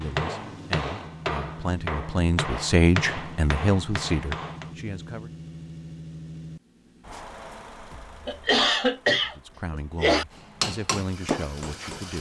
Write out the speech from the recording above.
lilies, and planting the plains with sage and the hills with cedar. She has covered its crowning glory, as if willing to show what she could do.